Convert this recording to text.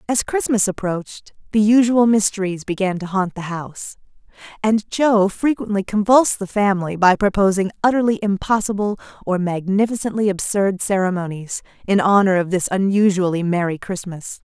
As Christmas approached, the usual mysteries began to haunt the house, and Joe frequently convulsed the family by proposing utterly impossible or magnificently absurd ceremonies in honor of this unusually merry Christmas.